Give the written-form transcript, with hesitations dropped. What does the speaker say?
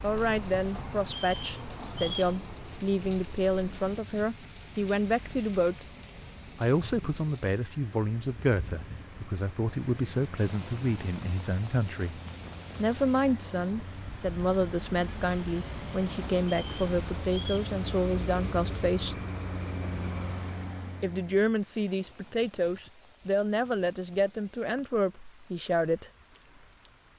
"All right, then, Crosspatch," said Jan. Leaving the pail in front of her, he went back to the boat. I also put on the bed a few volumes of Goethe, because I thought it would be so pleasant to read him in his own country. "Never mind, son," said Mother De Smet kindly, when she came back for her potatoes and saw his downcast face. "If the Germans see these potatoes, they'll never let us get them to Antwerp," he shouted.